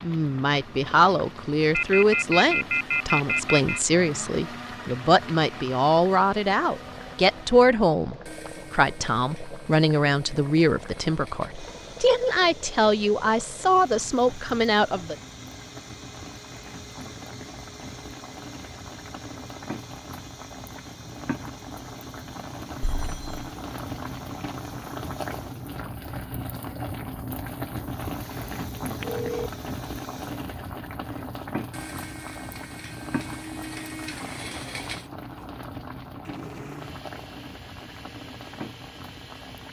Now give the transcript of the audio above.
Might be hollow clear through its length, Tom explained seriously. Your butt might be all rotted out. Get toward home, cried Tom, running around to the rear of the timber cart. Didn't I tell you I saw the smoke coming out of the...